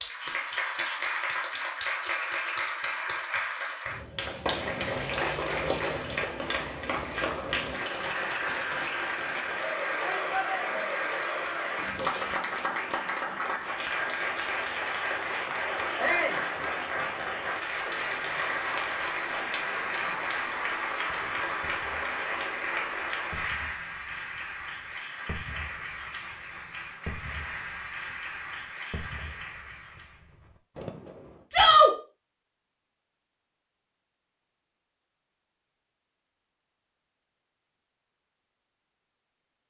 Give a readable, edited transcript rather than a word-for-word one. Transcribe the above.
(no speech)